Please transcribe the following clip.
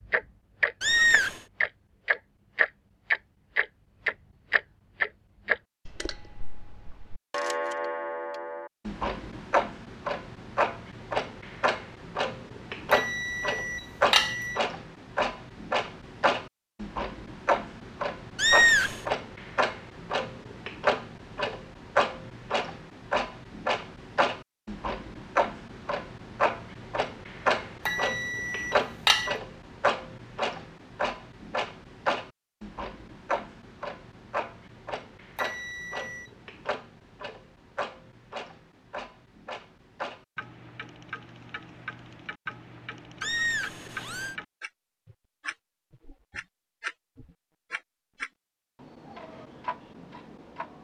(no speech)